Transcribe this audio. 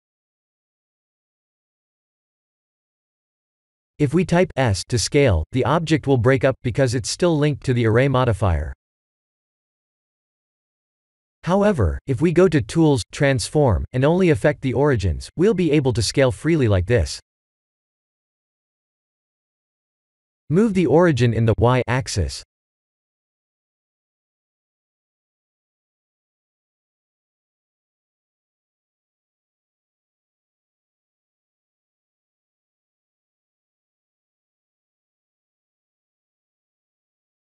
If we type s to scale, the object will break up, because it's still linked to the array modifier. However, if we go to Tools, Transform, and only affect the origins, we'll be able to scale freely like this. Move the origin in the y-axis.